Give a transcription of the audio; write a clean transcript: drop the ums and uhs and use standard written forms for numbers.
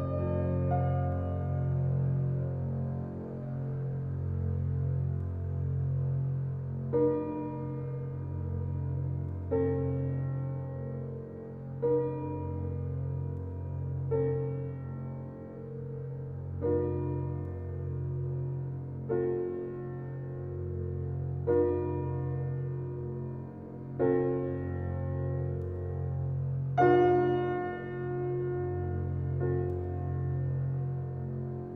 (no speech)